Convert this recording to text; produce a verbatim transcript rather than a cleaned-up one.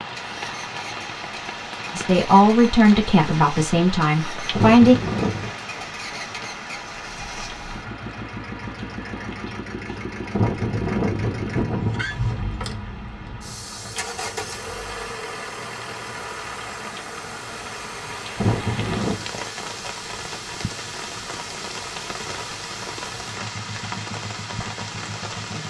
They all returned to camp about the same time, finding